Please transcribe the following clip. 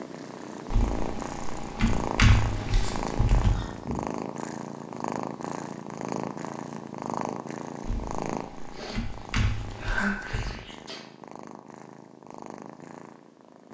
(no speech)